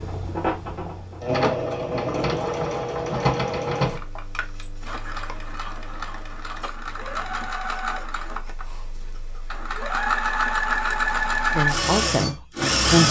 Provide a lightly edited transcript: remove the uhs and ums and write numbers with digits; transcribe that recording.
And also, when